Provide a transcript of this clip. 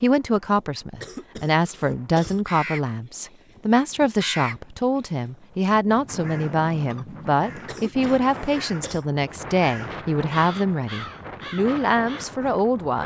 He went to a coppersmith and asked for a dozen copper lamps. The master of the shop told him he had not so many by him, but if he would have patience till the next day, he would have them ready. "New lamps for old ones,"